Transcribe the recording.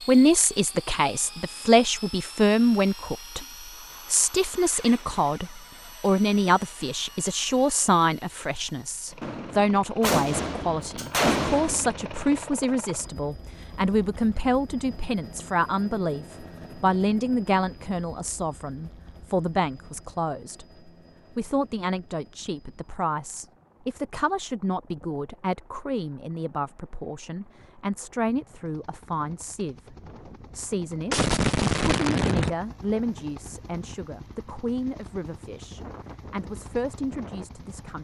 When this is the case, the flesh will be firm when cooked. Stiffness in a cod or in any other fish is a sure sign of freshness, though not always of quality. Of course, such a proof was irresistible, and we were compelled to do penance for our unbelief by lending the gallant colonel a sovereign, for the bank was closed. We thought the anecdote cheap at the price. If the colour should not be good, add cream in the above proportion and strain it through a fine sieve. Season it and put in vinegar, lemon juice and sugar, the queen of river fish, and was first introduced to this country